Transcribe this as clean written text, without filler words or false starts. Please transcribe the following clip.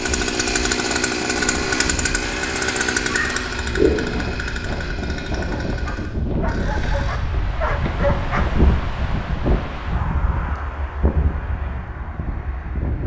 (no speech)